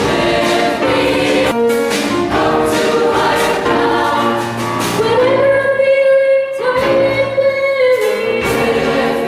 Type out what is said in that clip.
(no speech)